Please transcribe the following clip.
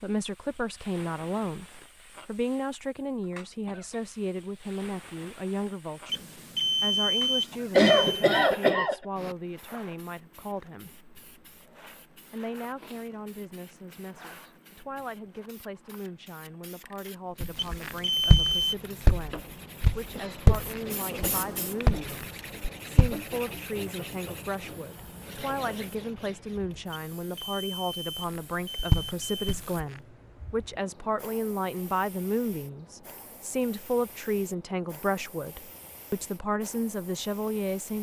But Mr. Clippurse came not alone, for being now stricken in years, he had associated with him a nephew, a younger vulture, as our English juvenile, the tailed swallow the attorney, might have called him. And they now carried on business as messers. Twilight had given place to moonshine when the party halted upon the brink of a precipitous glen, which, as partly enlightened by the moon, seemed full of trees and tangled brushwood. Twilight had given place to moonshine when the party halted upon the brink of a precipitous glen, which, as partly enlightened by the moonbeams, seemed full of trees and tangled brushwood, which the partisans of the Chevalier St.